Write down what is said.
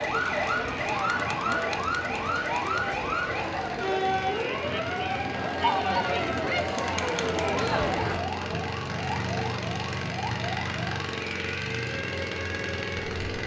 (no speech)